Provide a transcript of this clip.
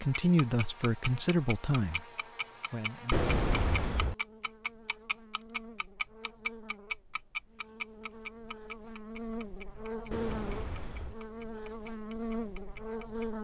continued thus for a considerable time, when...